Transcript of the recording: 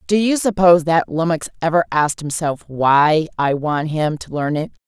Do you suppose that lummox ever asked himself why I want him to learn it?